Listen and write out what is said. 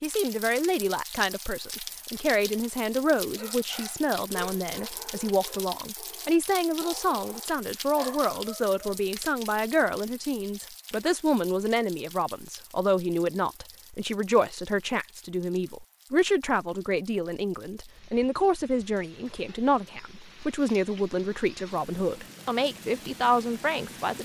He seemed a very ladylike kind of person, and carried in his hand a rose, of which he smelled now and then, as he walked along, and he sang a little song that sounded for all the world as though it were being sung by a girl in her teens. But this woman was an enemy of Robin's, although he knew it not, and she rejoiced at her chance to do him evil. Richard travelled a great deal in England, and in the course of his journeying came to Nottingham, which was near the woodland retreat of Robin Hood. "I'll make 50,000 francs by the